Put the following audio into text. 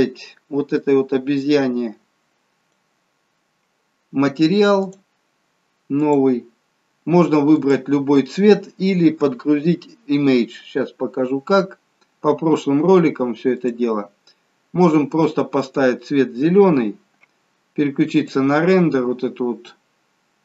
вот этой вот обезьяне материал новый. Можно выбрать любой цвет или подгрузить image. Сейчас покажу как. По прошлым роликам все это дело. Можем просто поставить цвет зеленый. Переключиться на рендер. Вот эту вот